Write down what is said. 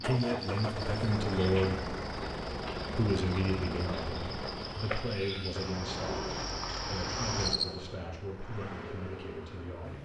From that link, taken to Lord, who was immediately gone. The plague was again stopped, and the contents of the dispatch were communicated to the audience.